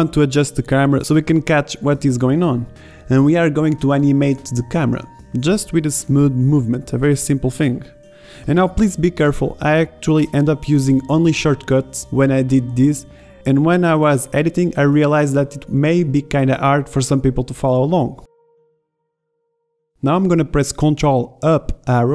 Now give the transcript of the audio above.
to adjust the camera so we can catch what is going on, and we are going to animate the camera, just with a smooth movement, a very simple thing. And now please be careful, I actually end up using only shortcuts when I did this, and when I was editing I realized that it may be kinda hard for some people to follow along. Now I'm gonna press Ctrl up arrow